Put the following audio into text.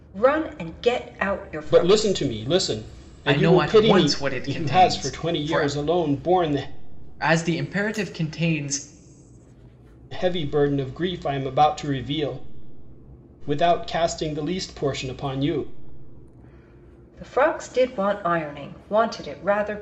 Run and get out your fruit. But listen to me, listen. And I know at once what it contains. Who has for 20 years alone borne the... As the imperative contains... heavy burden of grief I am about to reveal, without casting the least portion upon you. The frocks did want ironing, wanted it rather